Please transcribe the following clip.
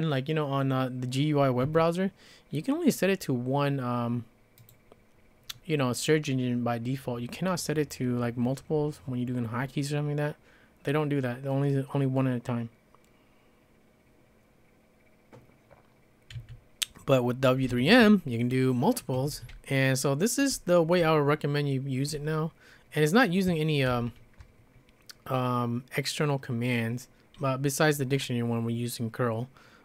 like, you know, on the GUI web browser, you can only set it to one you know, search engine by default. You cannot set it to like multiples when you're doing hotkeys or something like that. They don't do that. They're only one at a time. But with W3M, you can do multiples. And so this is the way I would recommend you use it now. And it's not using any external commands, but besides the dictionary one, we're using curl.